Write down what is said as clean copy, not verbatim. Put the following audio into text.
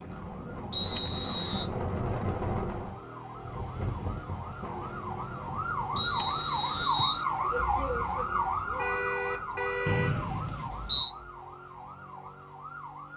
(no speech)